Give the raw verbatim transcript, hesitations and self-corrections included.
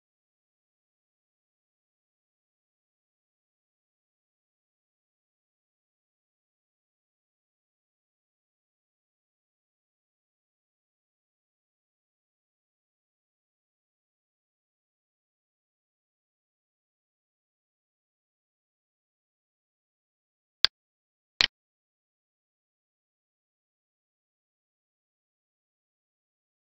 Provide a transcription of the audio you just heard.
(no speech)